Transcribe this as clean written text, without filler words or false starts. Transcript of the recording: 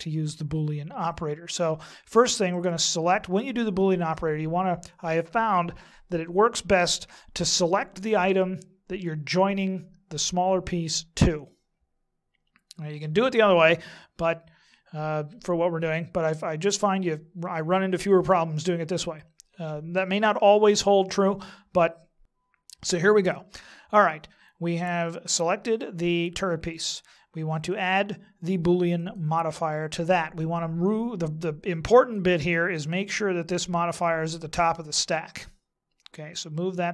to use the Boolean operator. So first thing, we're going to select, when you do the Boolean operator, I have found that it works best to select the item that you're joining the smaller piece to. Now, you can do it the other way, but for what we're doing, but I just find I run into fewer problems doing it this way. That may not always hold true, but so here we go. All right, we have selected the turret piece. We want to add the Boolean modifier to that. We want to the important bit here is make sure that this modifier is at the top of the stack. Okay, so move that